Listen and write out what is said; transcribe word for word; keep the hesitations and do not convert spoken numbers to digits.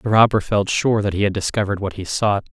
The robber felt sure that he had discovered what he sought.